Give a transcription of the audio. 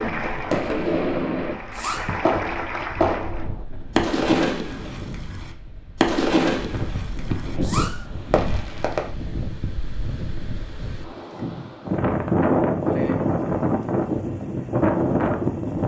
Boleh.